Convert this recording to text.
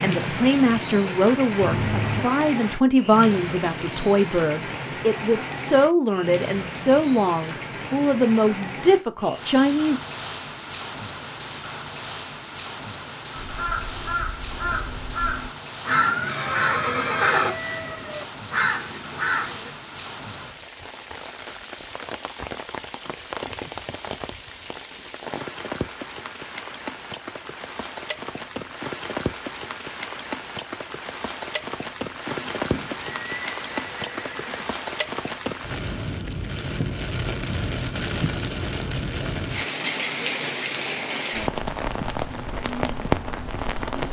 and the Playmaster wrote a work of 5 and 20 volumes about the toy bird. It was so learned and so long, full of the most difficult Chinese.